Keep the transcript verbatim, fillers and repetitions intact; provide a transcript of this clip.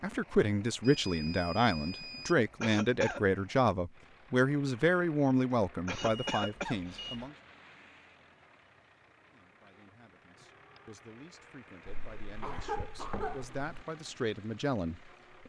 After quitting this richly endowed island, Drake landed at Greater Java, where he was very warmly welcomed by the five kings. Among by the inhabitants was the least frequented by the enemy's ships was that by the Strait of Magellan.